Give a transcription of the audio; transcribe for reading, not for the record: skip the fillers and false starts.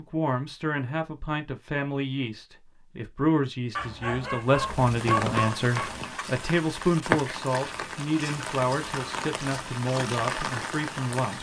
Warm, stir in half a pint of family yeast. If brewer's yeast is used, a less quantity will answer. A tablespoonful of salt, knead in flour till stiff enough to mold up and free from lumps.